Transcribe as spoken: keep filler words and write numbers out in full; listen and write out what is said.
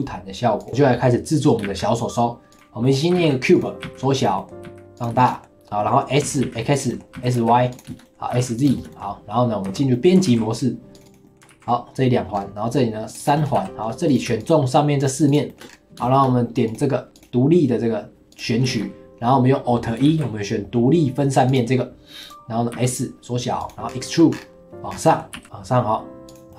弹的效果，就来开始制作我们的小手手。我们先念 cube 缩小、放大，好，然后 S X S Y 好 S Z 好，然后呢我们进入编辑模式，好，这里两环，然后这里呢三环，好，这里选中上面这四面，好，然后我们点这个独立的这个选取，然后我们用 Alt 一，我们选独立分散面这个，然后呢 S 缩小，然后 Extrude 往上往上好。